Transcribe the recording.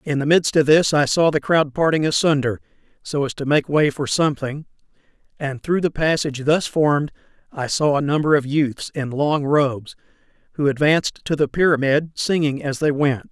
In the midst of this I saw the crowd parting asunder, so as to make way for something, and through the passage thus formed I saw a number of youths in long robes, who advanced to the pyramid, singing as they went.